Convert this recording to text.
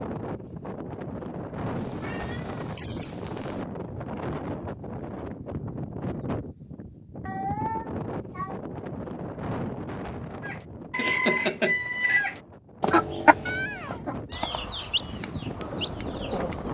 (no speech)